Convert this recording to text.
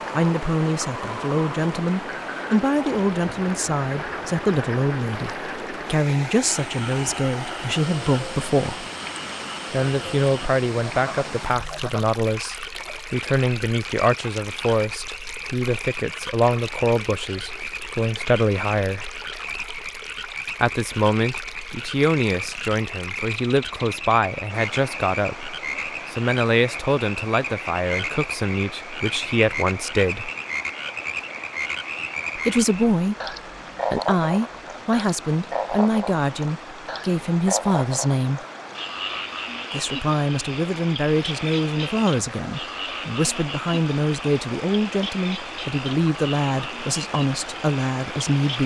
Behind the pony sat the little old gentleman, and by the old gentleman's side sat the little old lady, carrying just such a nosegay as she had brought before. Then the funeral party went back up the path to the Nautilus, returning beneath the arches of the forest, through the thickets, along the coral bushes, going steadily higher. At this moment, Eteonius joined him, for he lived close by and had just got up. So Menelaus told him to light the fire and cook some meat, which he at once did. It was a boy, and I, my husband, and my guardian gave him his father's name. This reply Mr. Witherden buried his nose in the flowers again, and whispered behind the nosegay to the old gentleman that he believed the lad was as honest a lad as need be.